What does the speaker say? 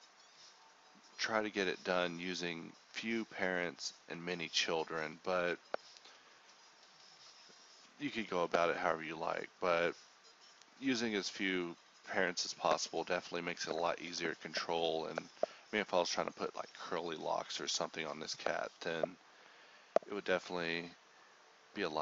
try to get it done using few parents and many children, but you could go about it however you like. But using as few parents as possible definitely makes it a lot easier to control. And I mean, if I was trying to put like curly locks or something on this cat, then it would definitely be a lot